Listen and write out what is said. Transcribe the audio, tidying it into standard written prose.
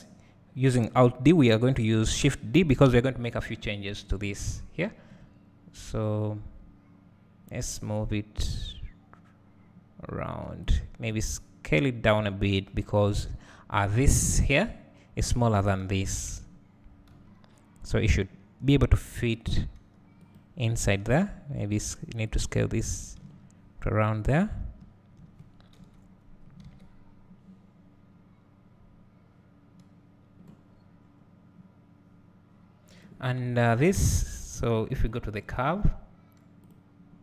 using Alt D, we are going to use Shift D because we're going to make a few changes to this here. So let's move it around, maybe scale it down a bit because this here is smaller than this, so it should be able to fit inside there. Maybe you need to scale this to around there. And this, so if we go to the curve,